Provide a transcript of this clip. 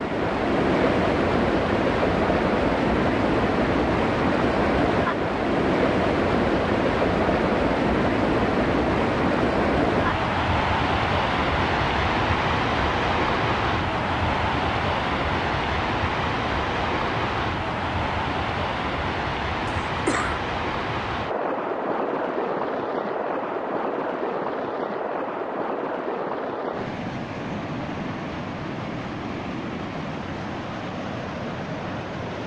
(no speech)